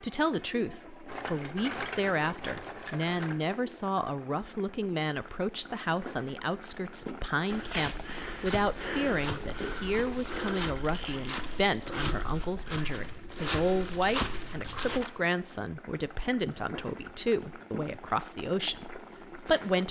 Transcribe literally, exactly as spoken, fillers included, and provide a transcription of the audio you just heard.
To tell the truth, for weeks thereafter, Nan never saw a rough-looking man approach the house on the outskirts of Pine Camp without fearing that here was coming a ruffian bent on her uncle's injury. His old wife and a crippled grandson were dependent on Toby too, away across the ocean, but went